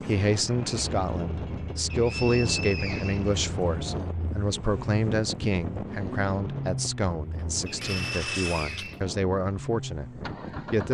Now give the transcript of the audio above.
He hastened to Scotland, skillfully escaping an English force, and was proclaimed as king and crowned at Scone in 1651, because they were unfortunate. Yet